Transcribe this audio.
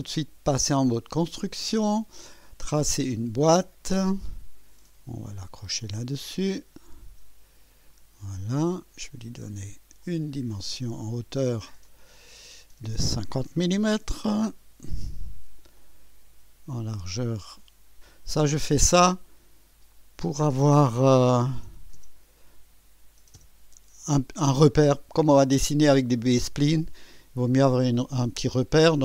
Tout de suite passer en mode construction, tracer une boîte, on va l'accrocher là-dessus. Voilà, je vais lui donner une dimension en hauteur de 50 mm, en largeur. Ça, je fais ça pour avoir un repère. Comme on va dessiner avec des B-splines, il vaut mieux avoir un petit repère.